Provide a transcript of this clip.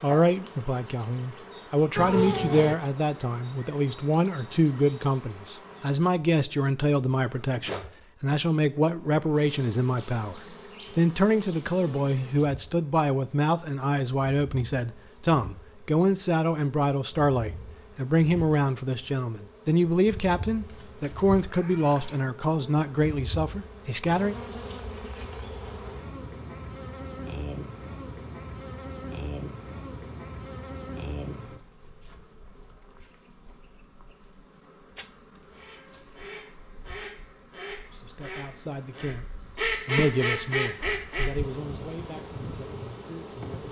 "All right," replied Calhoun. "I will try to meet you there at that time with at least 1 or 2 good companies. As my guest you are entitled to my protection, and I shall make what reparation is in my power." Then turning to the colored boy who had stood by with mouth and eyes wide open, he said, "Tom, go and saddle and bridle Starlight, and bring him around for this gentleman." "Then you believe, Captain, that Corinth could be lost and our cause not greatly suffer a scattering?" Just a step outside the camp, and they give us more. That he was on his way back to the